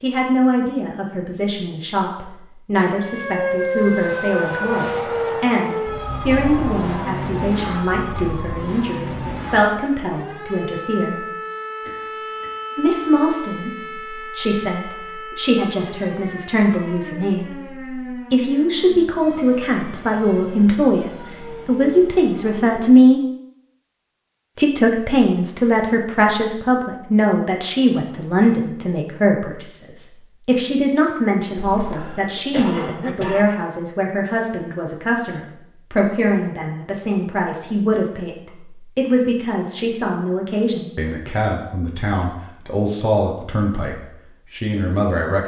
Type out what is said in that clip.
He had no idea of her position in the shop, neither suspected who her assailant was, and, fearing the woman's accusation might do her an injury, felt compelled to interfere. "Miss Marston," she said, she had just heard Mrs. Turnbull use her name, "if you should be called to account by your employer, will you please refer to me?" She took pains to let her precious public know that she went to London to make her purchases. If she did not mention also that she knew them at the warehouses where her husband was a customer, procuring them at the same price he would have paid, it was because she saw no occasion. In a cab from the town to Old Saul at the turnpike, she and her mother, I reckon,